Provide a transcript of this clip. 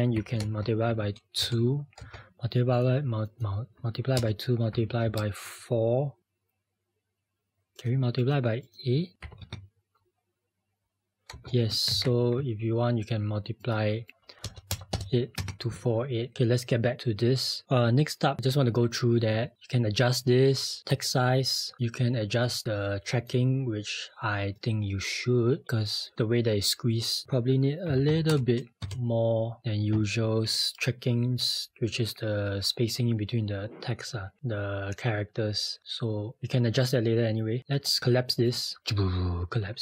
and you can multiply by 2, multiply by 2, multiply by 4. Can we multiply by 8? Yes, so if you want, you can multiply it to 4, 8. Okay, let's get back to this. Next up, I just want to go through that. You can adjust this text size. You can adjust the tracking, which I think you should, because the way that it's squeezed probably need a little bit more than usual tracking, which is the spacing in between the text, the characters. So you can adjust that later anyway. Let's collapse this. Collapse.